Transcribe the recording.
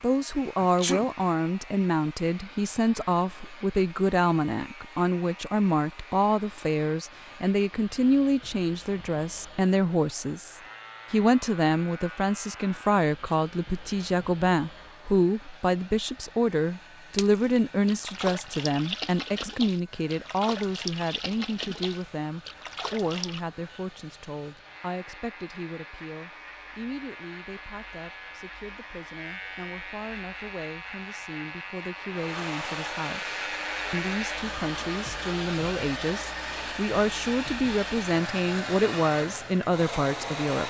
Those who are well armed and mounted he sends off with a good almanac, on which are marked all the fairs, and they continually change their dress and their horses. He went to them with a Franciscan friar called Le Petit Jacobin, who, by the bishop's order, delivered an earnest address to them, and excommunicated all those who had anything to do with them, or who had their fortunes told. I expected he would appeal. Immediately they packed up, secured the prisoner, and were far enough away from the scene before the curé re-entered his house. In these two countries, during the Middle Ages, we are sure to be representing what it was in other parts of Europe.